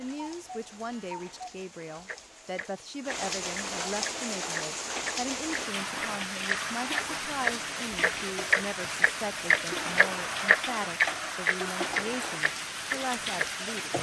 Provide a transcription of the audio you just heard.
The news, which one day reached Gabriel, that Bathsheba Everton had left the neighborhood, had an influence upon him which might have surprised any who never suspected that the more emphatic the renunciations, the less absolute.